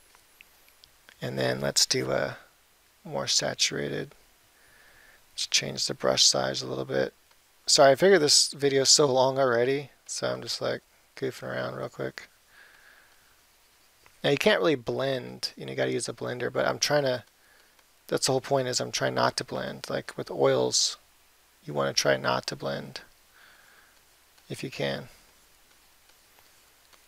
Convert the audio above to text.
And then let's do a more saturated. Let's change the brush size a little bit. Sorry, I figured this video is so long already, so I'm just like goofing around real quick. Now you can't really blend, you got to use a blender, but I'm trying to, that's the whole point, is I'm trying not to blend. Like with oils, you want to try not to blend if you can.